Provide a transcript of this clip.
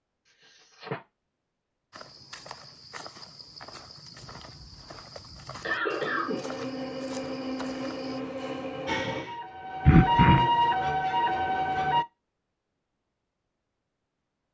(no speech)